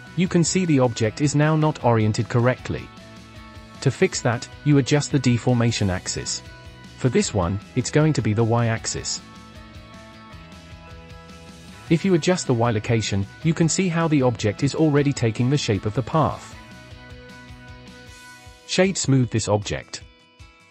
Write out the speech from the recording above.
You can see the object is now not oriented correctly. To fix that, you adjust the deformation axis. For this one, it's going to be the y-axis. If you adjust the Y location, you can see how the object is already taking the shape of the path. Shade smooth this object.